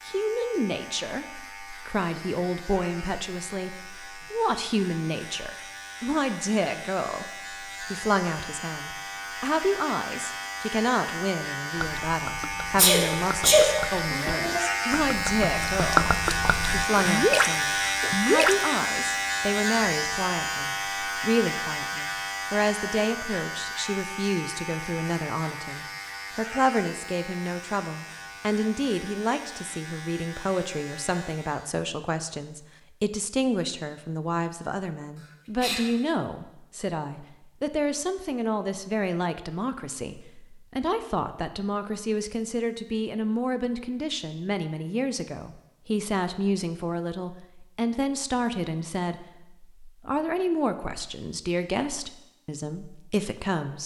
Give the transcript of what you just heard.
Human nature? Cried the old boy impetuously. What human nature? My dear girl. He flung out his hand. Have you eyes? You cannot win in a real battle, having no muscles, only nerves. My dear girl. He flung out his hand. Have you eyes? They were married quietly, really quietly, for as the day approached, she refused to go through another Oniton. Her cleverness gave him no trouble, and indeed he liked to see her reading poetry or something about social questions. It distinguished her from the wives of other men. But do you know, said I, that there is something in all this very like democracy, and I thought that democracy was considered to be in a moribund condition many, many years ago. He sat musing for a little, and then started and said, Are there any more questions, dear guest? If it comes.